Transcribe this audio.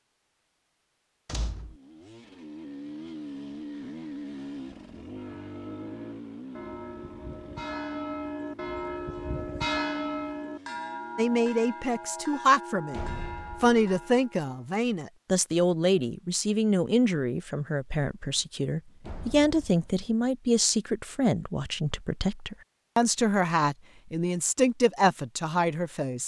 They made Apex too hot for me. Funny to think of, ain't it? Thus the old lady, receiving no injury from her apparent persecutor, began to think that he might be a secret friend watching to protect her. Hands to her hat in the instinctive effort to hide her face.